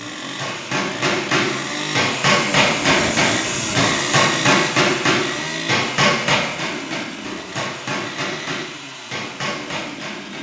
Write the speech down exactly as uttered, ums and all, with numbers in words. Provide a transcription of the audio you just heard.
(no speech)